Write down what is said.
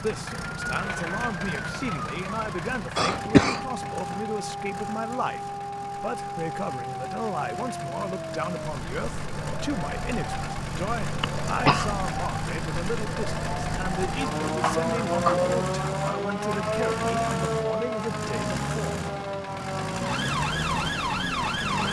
This circumstance alarmed me exceedingly, and I began to think it was impossible for me to escape with my life. But, recovering a little, I once more looked down upon the earth, and to my inexpressible joy, I saw Margaret at a little distance, and the eagle descending on the old tower went to the carriage on the morning of the day before.